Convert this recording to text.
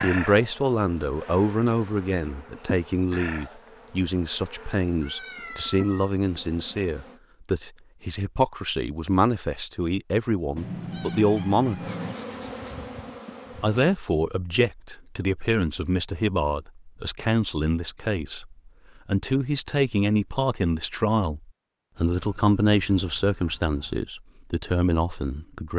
He embraced Orlando over and over again at taking leave, using such pains to seem loving and sincere that his hypocrisy was manifest to everyone but the old monarch. I therefore object to the appearance of Mr. Hibbard as counsel in this case, and to his taking any part in this trial, and little combinations of circumstances determine often the great